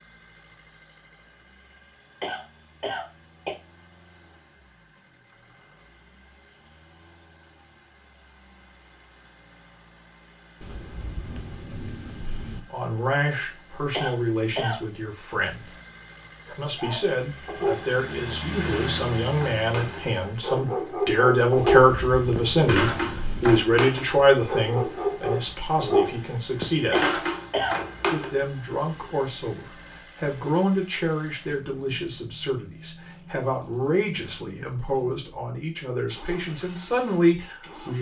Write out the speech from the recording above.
On rash personal relations with your friend. It must be said that there is usually some young man at hand, some daredevil character of the vicinity, who is ready to try the thing and is positive he can succeed at it. With them, drunk or sober, have grown to cherish their delicious absurdities, have outrageously imposed on each other's patience, and suddenly